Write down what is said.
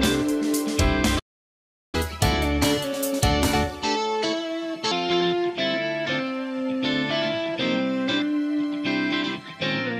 (no speech)